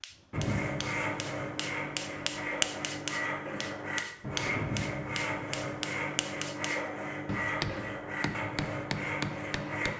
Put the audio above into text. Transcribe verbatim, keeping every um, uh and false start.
(no speech)